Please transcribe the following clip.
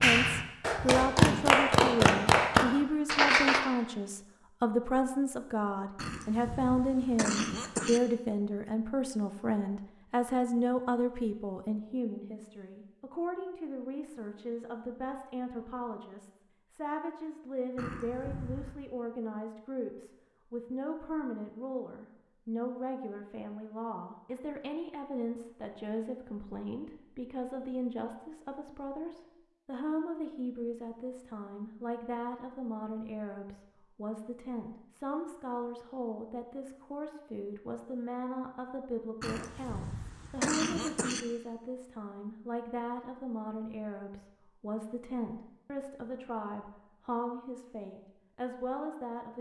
Hence, throughout their troubled career, the Hebrews have been conscious of the presence of God and have found in him their defender and personal friend, as has no other people in human history. According to the researches of the best anthropologists, savages live in very loosely organized groups with no permanent ruler, no regular family law. Is there any evidence that Joseph complained because of the injustice of his brothers? The home of the Hebrews at this time, like that of the modern Arabs, was the tent. Some scholars hold that this coarse food was the manna of the biblical accounts. The home of the Hebrews at this time, like that of the modern Arabs, was the tent. The first of the tribe hung his faith, as well as that of the